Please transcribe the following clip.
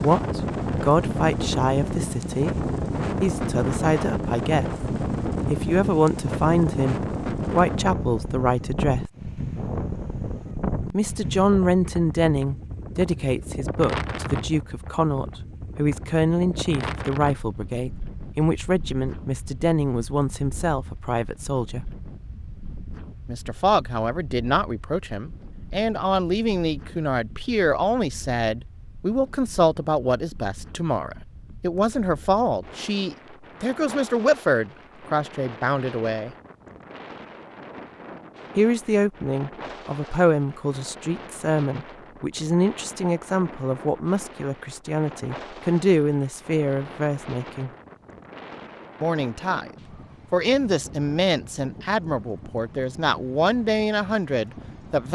What? God fights shy of the city? He's t'other side up, I guess. If you ever want to find him, Whitechapel's the right address. Mr. John Renton Denning dedicates his book to the Duke of Connaught, who is Colonel-in-Chief of the Rifle Brigade, in which regiment Mr. Denning was once himself a private soldier. Mr. Fogg, however, did not reproach him, and on leaving the Cunard pier only said, "We will consult about what is best tomorrow." It wasn't her fault. There goes Mr. Whitford! Crossjay bounded away. Here is the opening of a poem called A Street Sermon, which is an interesting example of what muscular Christianity can do in the sphere of verse-making. Morning tide. For in this immense and admirable port there is not one day in 100